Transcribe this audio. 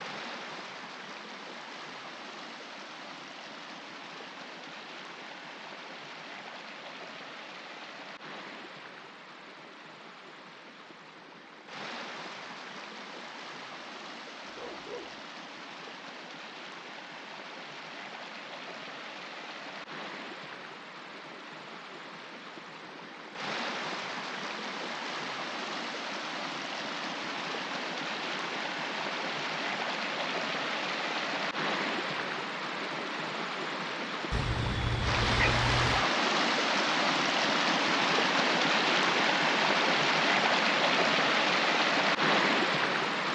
(no speech)